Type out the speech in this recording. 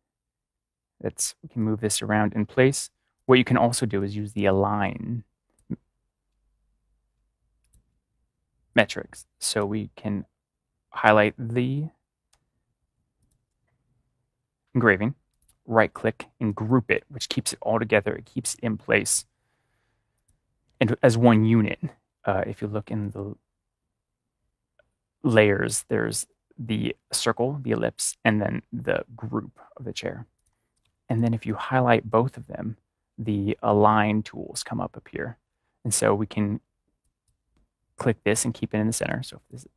We can move this around in place. What you can also do is use the align metrics. So we can highlight the engraving, right click and group it, which keeps it all together. It keeps it in place and as one unit. If you look in the layers, there's the circle, the ellipse, and then the group of the chair. And then if you highlight both of them, the align tools come up here. And so we can click this and keep it in the center. So if this